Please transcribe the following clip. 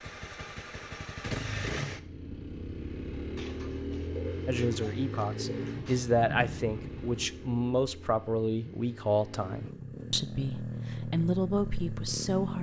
Measures or epochs is that I think which most properly we call time. Should be. And Little Bo Peep was so hard.